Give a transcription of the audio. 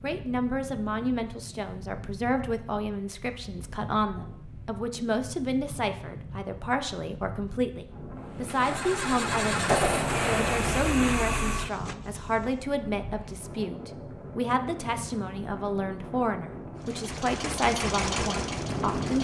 Great numbers of monumental stones are preserved with volume inscriptions cut on them, of which most have been deciphered, either partially or completely. Besides these home evidences, which are so numerous and strong as hardly to admit of dispute, we have the testimony of a learned foreigner, which is quite decisive on the point, often